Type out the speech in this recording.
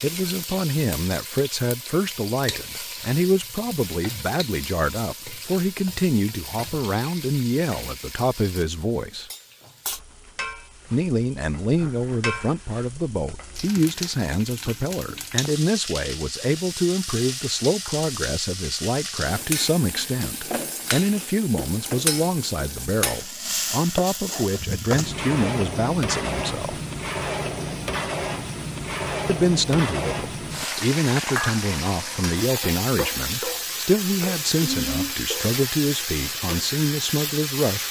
It was upon him that Fritz had first alighted, and he was probably badly jarred up, for he continued to hop around and yell at the top of his voice. Kneeling and leaning over the front part of the boat, he used his hands as propellers, and in this way was able to improve the slow progress of his light craft to some extent, and in a few moments was alongside the barrel, on top of which a drenched human was balancing himself. He had been stunned a little, even after tumbling off from the yelping Irishman. Still he had sense enough to struggle to his feet on seeing the smugglers rush